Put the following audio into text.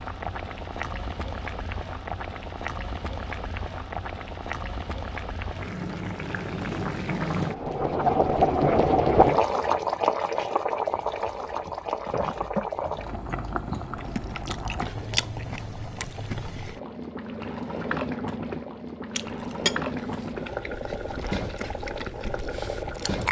(no speech)